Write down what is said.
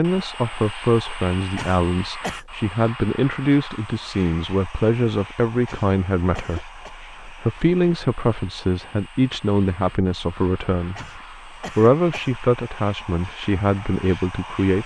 kindness of her first friends, the Allens, she had been introduced into scenes where pleasures of every kind had met her. Her feelings, her preferences, had each known the happiness of a return. Wherever she felt attachment, she had been able to create